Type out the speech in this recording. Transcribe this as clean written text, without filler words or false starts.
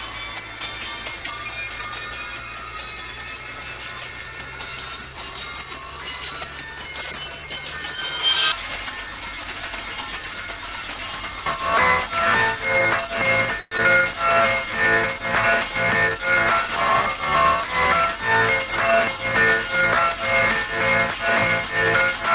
(no speech)